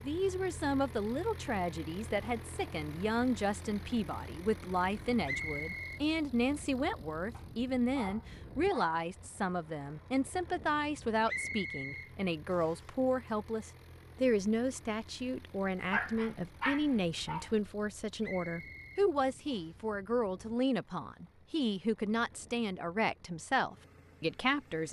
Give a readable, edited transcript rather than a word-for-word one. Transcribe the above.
These were some of the little tragedies that had sickened young Justin Peabody with life in Edgewood, and Nancy Wentworth, even then, realized some of them and sympathized without speaking in a girl's poor, helpless. There is no statute or enactment of any nation to enforce such an order. Who was he for a girl to lean upon? He who could not stand erect himself. Get captors